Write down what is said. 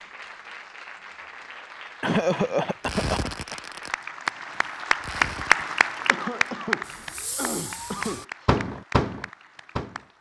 (no speech)